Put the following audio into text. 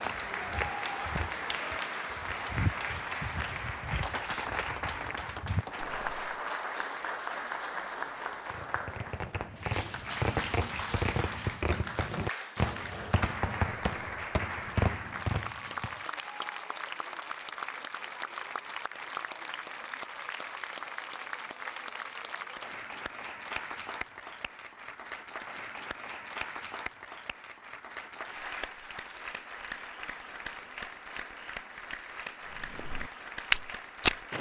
(no speech)